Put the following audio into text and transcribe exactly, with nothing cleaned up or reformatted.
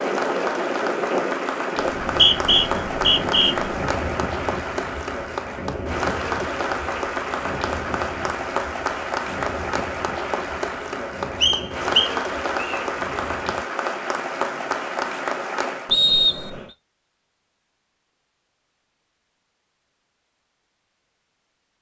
(no speech)